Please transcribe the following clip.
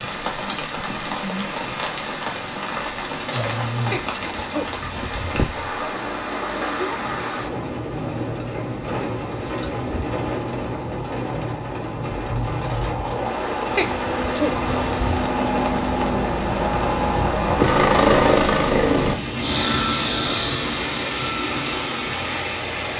(no speech)